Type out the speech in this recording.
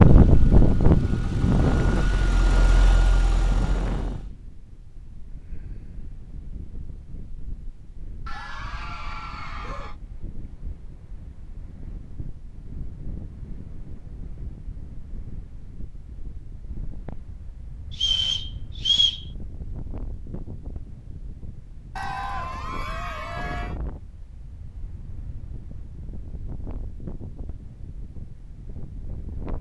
(no speech)